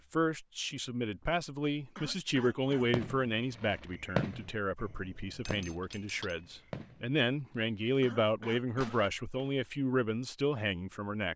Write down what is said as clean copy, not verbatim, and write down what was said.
First, she submitted passively. Mrs. Cheever only waited for her nanny's back to be turned to tear up her pretty piece of handiwork into shreds, and then ran gaily about waving her brush with only a few ribbons still hanging from her neck.